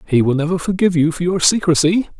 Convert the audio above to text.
He will never forgive you for your secrecy.